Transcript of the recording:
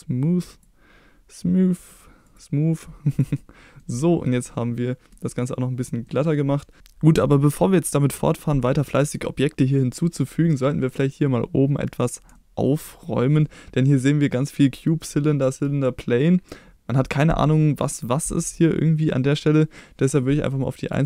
Smooth. So, und jetzt haben wir das Ganze auch noch ein bisschen glatter gemacht. Gut, aber bevor wir jetzt damit fortfahren, weiter fleißig Objekte hier hinzuzufügen, sollten wir vielleicht hier mal oben etwas aufräumen, denn hier sehen wir ganz viel Cube, Cylinder, Plane. Man hat keine Ahnung, was ist hier irgendwie an der Stelle, deshalb würde ich einfach mal auf die